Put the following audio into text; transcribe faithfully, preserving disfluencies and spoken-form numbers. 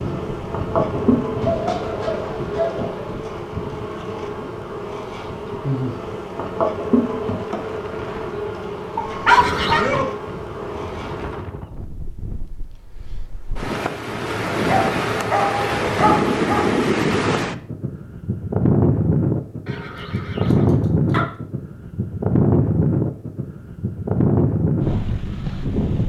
(no speech)